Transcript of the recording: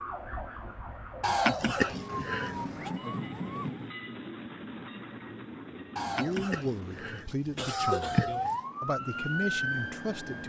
Here in a word completed the charge about the commission entrusted